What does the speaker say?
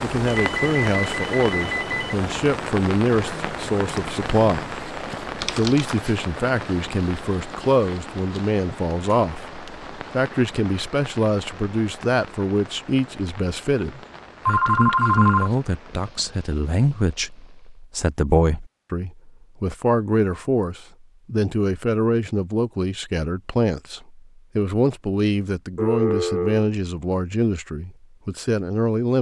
You can have a clearinghouse for orders when shipped from the nearest source of supply. The least efficient factories can be first closed when demand falls off. Factories can be specialized to produce that for which each is best fitted. I didn't even know that ducks had a language, said the boy. With far greater force than to a federation of locally scattered plants. It was once believed that the growing disadvantages of large industry would set an early limit